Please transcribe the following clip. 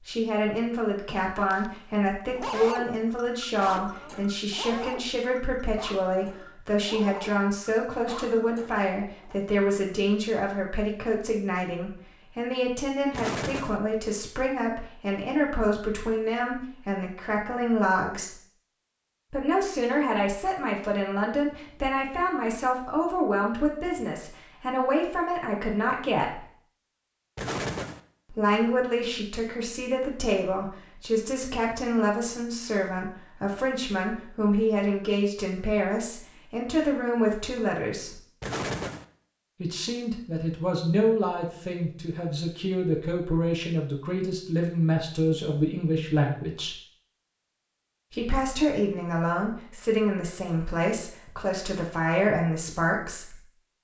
She had an invalid cap on, and a thick woollen invalid shawl, and she shook and shivered perpetually, though she had drawn so close to the wood fire that there was a danger of her petticoats igniting, and the attendant had frequently to spring up and interpose between them and the crackling logs. But no sooner had I set my foot in London than I found myself overwhelmed with business, and away from it I could not get. Languidly she took her seat at the table, just as Captain Levison's servant, a Frenchman whom he had engaged in Paris, entered the room with 2 letters. It seemed that it was no light thing to have secured the cooperation of the greatest living masters of the English language. He passed her evening alone, sitting in the same place, close to the fire and the sparks.